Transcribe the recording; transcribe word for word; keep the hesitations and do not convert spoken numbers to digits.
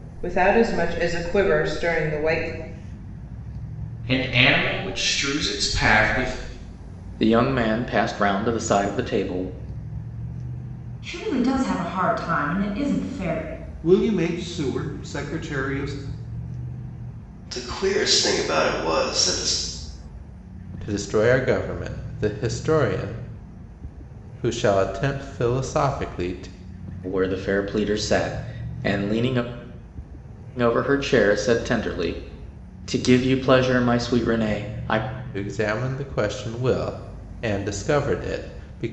without as much as a quiver stirring the white. An animal which strews its path with... The young man passed round to the side of the table. She really does have a hard time, and it isn't fair. William H. Seward, Secretary of... The queerest thing about it was that it's... To destroy our government, the historian, who shall attempt philosophically to... Where the fair pleader sat, and leaning up over her chair, said tenderly, To give you pleasure, my sweet Renee, I... To examine the question will, and discovered it,